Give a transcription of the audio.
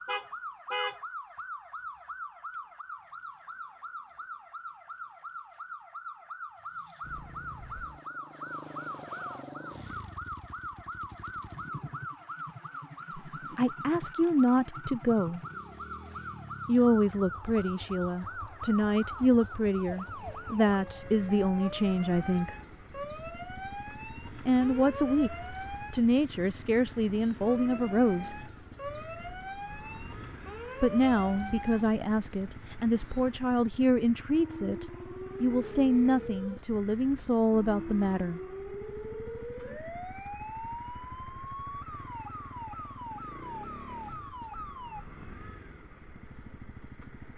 I ask you not to go. You always look pretty, Sheila. Tonight you look prettier. That is the only change, I think. And what's a week? To nature, scarcely the unfolding of a rose. But now, because I ask it, and this poor child here entreats it, you will say nothing to a living soul about the matter.